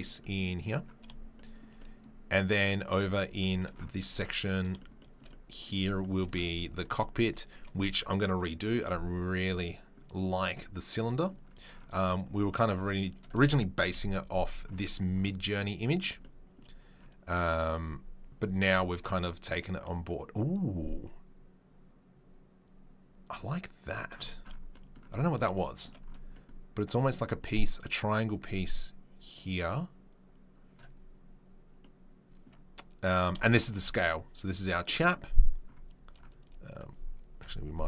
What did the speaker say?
this in here. And then over in this section here will be the cockpit, which I'm going to redo. I don't really like the cylinder. We were kind of originally basing it off this Midjourney image. But now we've kind of taken it on board. Ooh. I like that. I don't know what that was, but it's almost like a piece, a triangle piece here. And this is the scale. So this is our chap. Actually, we might